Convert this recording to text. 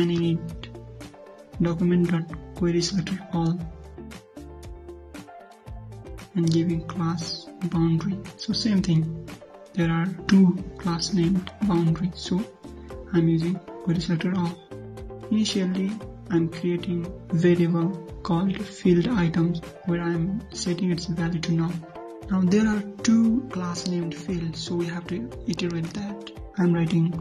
defining it. Document.querySelector all and giving class boundary. So same thing, there are two class named boundary, so I'm using querySelector all. Initially I'm creating variable called field items where I'm setting its value to null. Now there are two class named fields, so we have to iterate that. I'm writing